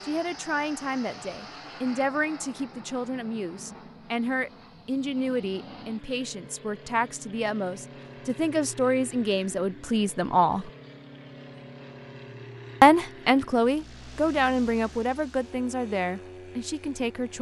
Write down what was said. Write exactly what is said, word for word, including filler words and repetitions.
She had a trying time that day, endeavoring to keep the children amused, and her ingenuity and patience were taxed to the utmost to think of stories and games that would please them all. Ben and Chloe go down and bring up whatever good things are there, and she can take her choice.